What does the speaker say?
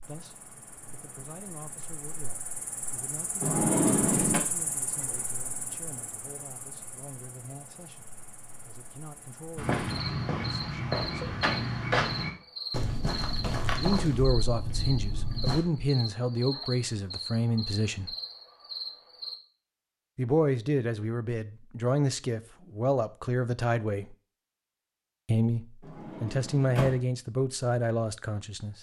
Thus, if the presiding officer were ill, he would not be permitted by the session of the Assembly to elect the chairman to hold office longer than that session, as it cannot control or The lean-to door was off its hinges, but wooden pins held the oak braces of the frame in position. The boys did as we were bid, drawing the skiff well up clear of the tideway. Amy, and testing my head against the boat's side, I lost consciousness.